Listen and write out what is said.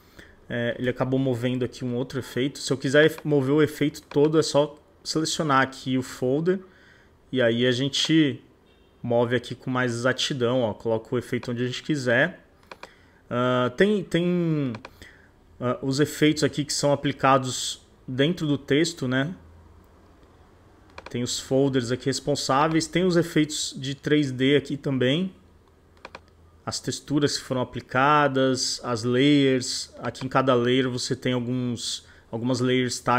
ele acabou movendo aqui um outro efeito. Se eu quiser mover o efeito todo, é só selecionar aqui o folder. E aí a gente move aqui com mais exatidão, ó, coloca o efeito onde a gente quiser. Tem os efeitos aqui que são aplicados dentro do texto, né? Tem os folders aqui responsáveis, tem os efeitos de 3D aqui também. As texturas que foram aplicadas, as layers. Aqui em cada layer você tem algumas layers